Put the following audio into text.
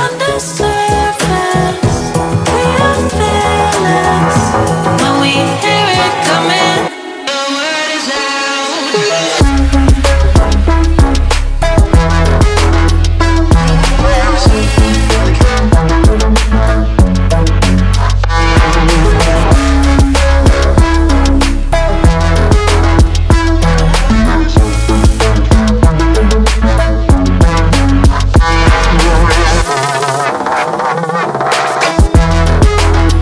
On the surface, we are fearless. When we hear it coming, the word is